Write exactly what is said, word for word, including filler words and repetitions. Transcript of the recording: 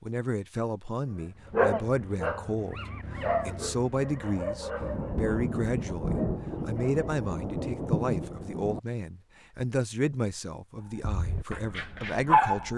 Whenever it fell upon me, my blood ran cold. And so by degrees, very gradually, I made up my mind to take the life of the old man, and thus rid myself of the eye forever. Of agriculture